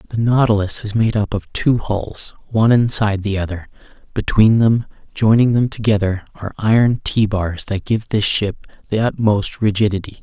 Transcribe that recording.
The Nautilus is made up of 2 hulls, one inside the other. Between them, joining them together, are iron T-bars that give this ship the utmost rigidity.